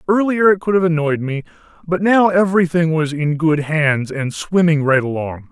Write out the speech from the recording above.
Earlier it could have annoyed me, but now everything was in good hands and swimming right along.